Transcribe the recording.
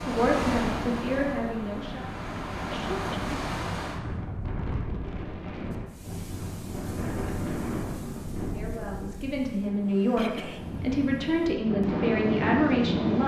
Towards him, the fear of having no shot. Farewell was given to him in New York, and he returned to England bearing the admiration and love